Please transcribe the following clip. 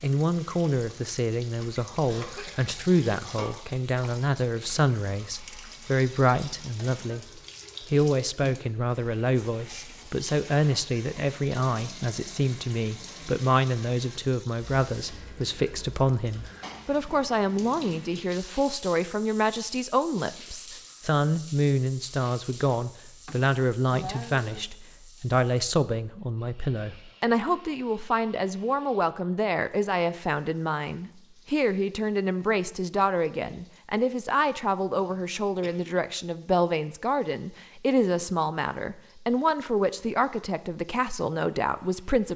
In one corner of the ceiling there was a hole, and through that hole came down a ladder of sun rays, very bright and lovely. He always spoke in rather a low voice, but so earnestly that every eye, as it seemed to me, but mine and those of 2 of my brothers, was fixed upon him. But of course I am longing to hear the full story from your Majesty's own lips. Sun, moon and stars were gone, the ladder of light had vanished, and I lay sobbing on my pillow. And I hope that you will find as warm a welcome there as I have found in mine. Here he turned and embraced his daughter again, and if his eye travelled over her shoulder in the direction of Belvane's garden, it is a small matter, and one for which the architect of the castle, no doubt, was principal.